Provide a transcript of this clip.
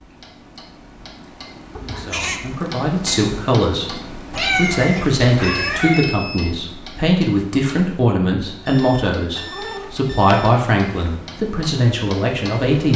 And provided silk collars, which they presented to the companies, painted with different ornaments and mottos, supplied by Franklin. The presidential election of 18